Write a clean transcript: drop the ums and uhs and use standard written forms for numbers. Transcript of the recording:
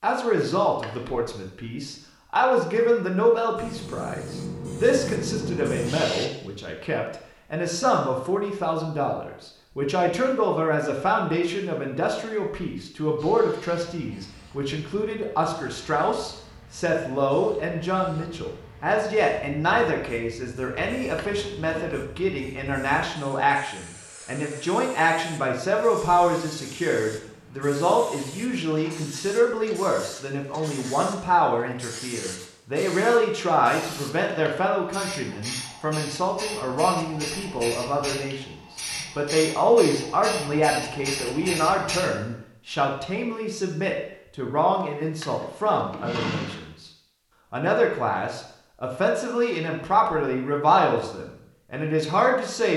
As a result of the Portsmouth Peace, I was given the Nobel Peace Prize. This consisted of a medal, which I kept, and a sum of $40,000, which I turned over as a foundation of industrial peace to a board of trustees, which included Oscar Strauss, Seth Lowe, and John Mitchell. As yet, in neither case is there any efficient method of getting international action, and if joint action by several powers is secured, the result is usually considerably worse than if only one power interfered. They rarely try to prevent their fellow countrymen from insulting or wronging the people of other nations, but they always ardently advocate that we in our turn shall tamely submit to wrong and insult from other nations. Another class offensively and improperly reviles them, and it is hard to say